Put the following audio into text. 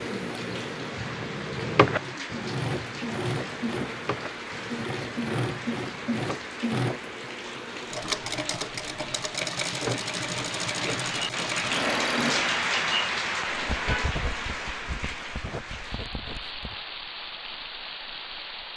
(no speech)